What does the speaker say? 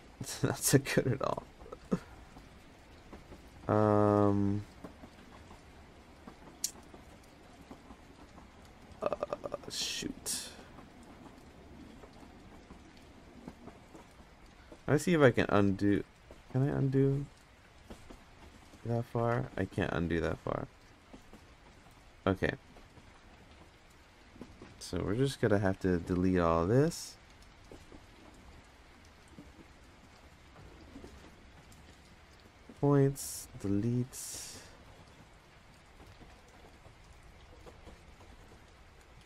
Not so good at all. Shoot. Let's see if I can undo. Can I undo that far? I can't undo that far. Okay. So we're just gonna have to delete all this. Points, delete.